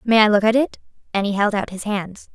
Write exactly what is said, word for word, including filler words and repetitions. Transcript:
May I look at it? And he held out his hands.